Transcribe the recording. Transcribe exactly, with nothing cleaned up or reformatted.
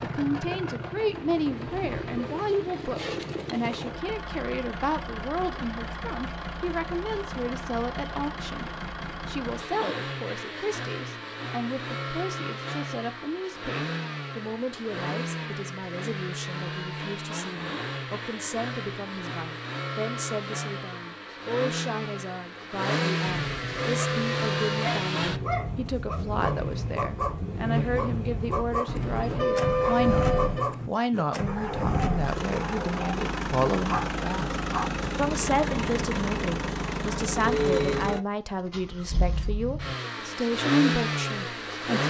contains a great many rare and valuable books, and as she can't carry it about the world in her trunk, he recommends her to sell it at auction. She will sell it, of course, at Christie's, and with the proceeds she'll set up a newspaper." The moment he arrives, it is my resolution that he refuse to see me, or consent to become his wife. Then said the Sultan, "O Shahrazad, proudly add, this be a goodly tidings." He took a fly that was there, and I heard him give the order to drive here. "Why not? Why not when we're talking that way?" he demanded, following me fast. "From a self-interested motive. Mister Sandford and I might have a greater respect for you." "Station in Berkshire, and